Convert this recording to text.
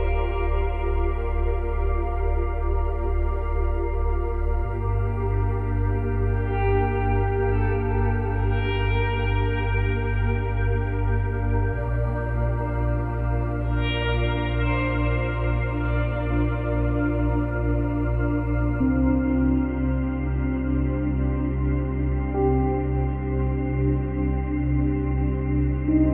(no speech)